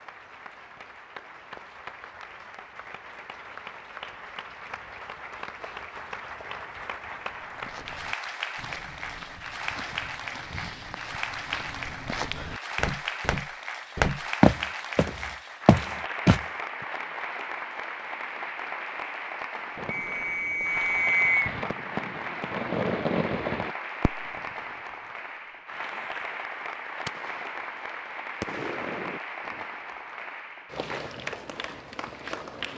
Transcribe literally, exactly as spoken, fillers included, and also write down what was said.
(no speech)